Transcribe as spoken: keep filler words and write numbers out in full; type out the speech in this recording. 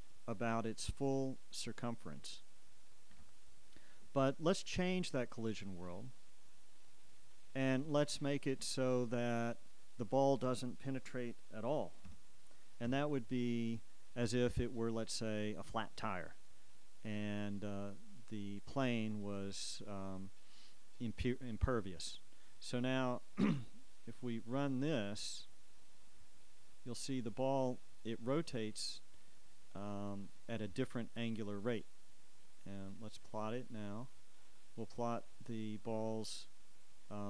about its full circumference. But let's change that collision world, and let's make it so that the ball doesn't penetrate at all. And that would be as if it were, let's say, a flat tire, and uh, the plane was um, imper impervious. So now if we run this, you'll see the ball, it rotates um, at a different angular rate. And let's plot it now. We'll plot the ball's um,